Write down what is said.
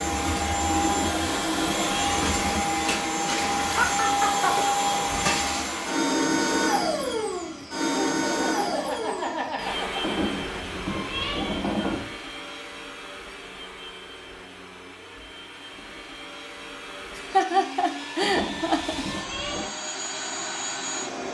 (no speech)